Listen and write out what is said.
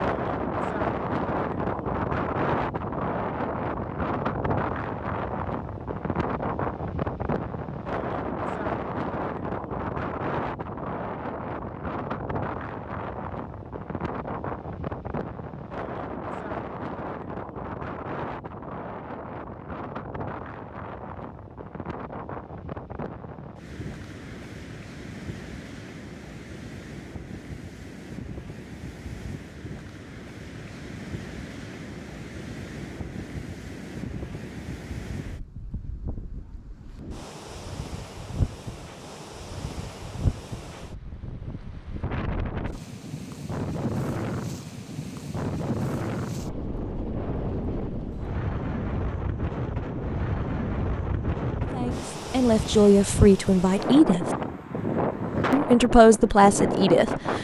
And left Julia free to invite Edith. Interposed the placid Edith,